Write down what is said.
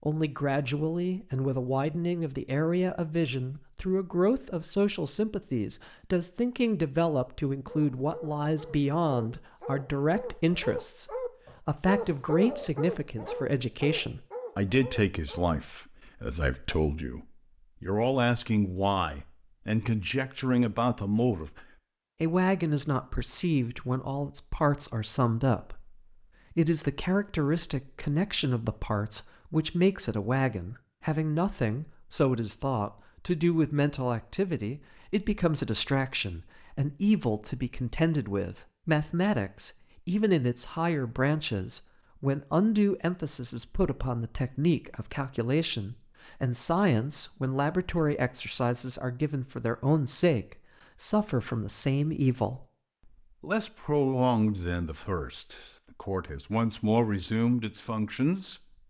Only gradually and with a widening of the area of vision through a growth of social sympathies does thinking develop to include what lies beyond our direct interests, a fact of great significance for education. I did take his life, as I've told you. You're all asking why, and conjecturing about the motive. A wagon is not perceived when all its parts are summed up. It is the characteristic connection of the parts which makes it a wagon. Having nothing, so it is thought, to do with mental activity, it becomes a distraction, an evil to be contended with. Mathematics, even in its higher branches, when undue emphasis is put upon the technique of calculation, and science, when laboratory exercises are given for their own sake, suffer from the same evil. Less prolonged than the first, the court has once more resumed its functions.